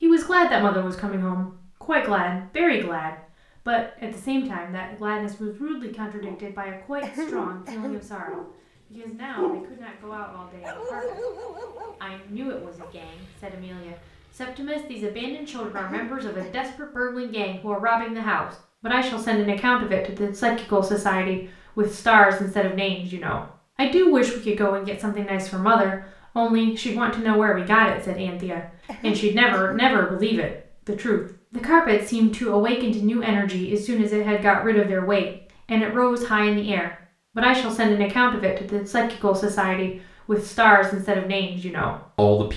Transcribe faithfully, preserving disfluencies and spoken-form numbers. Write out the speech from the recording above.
He was glad that Mother was coming home. Quite glad, very glad. But at the same time, that gladness was rudely contradicted by a quite strong feeling of sorrow, because now they could not go out all day in the park. I knew it was a gang, said Amelia. Septimus, these abandoned children are members of a desperate burgling gang who are robbing the house. But I shall send an account of it to the Psychical Society, with stars instead of names, you know. I do wish we could go and get something nice for Mother, only she'd want to know where we got it, said Anthea, and she'd never, never believe it, the truth. The carpet seemed to awaken to new energy as soon as it had got rid of their weight, and it rose high in the air. But I shall send an account of it to the Psychical Society, with stars instead of names, you know. All the